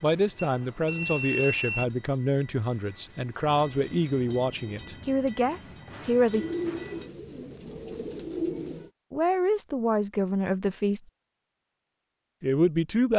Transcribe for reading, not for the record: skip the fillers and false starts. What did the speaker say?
By this time, the presence of the airship had become known to hundreds, and crowds were eagerly watching it. Here are the guests. Here are the... Where is the wise governor of the feast? It would be too bad